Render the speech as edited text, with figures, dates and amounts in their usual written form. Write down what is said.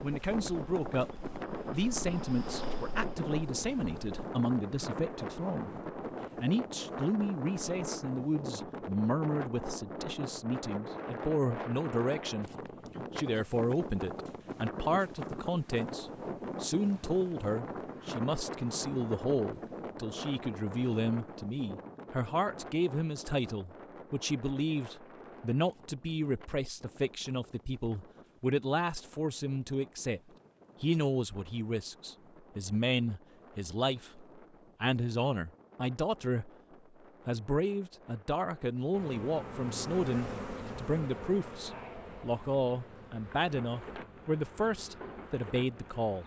When the council broke up, these sentiments were actively disseminated among the disaffected throng, and each gloomy recess in the woods murmured with seditious meetings. It bore no direction. She therefore opened it, and part of the contents soon told her she must conceal the whole till she could reveal them to me. Her heart gave him his title, which she believed the not-to-be-repressed affection of the people would at last force him to accept. He knows what he risks, his men, his life, and his honour. My daughter has braved a dark and lonely walk from Snowdon to bring the proofs. Loch Awe and Badenoch were the first that obeyed the call.